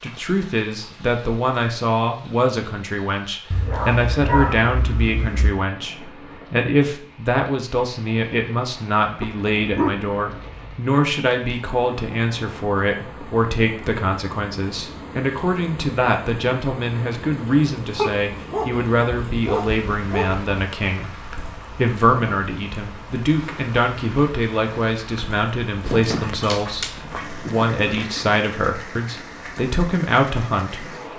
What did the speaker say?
The truth is that the one I saw was a country wench, and I set her down to be a country wench. And if that was Dulcinea, it must not be laid at my door, nor should I be called to answer for it or take the consequences. And according to that the gentleman has good reason to say he would rather be a labouring man than a king, if vermin are to eat him. The Duke and Don Quixote likewise dismounted and placed themselves one at each side of her. They took him out to hunt,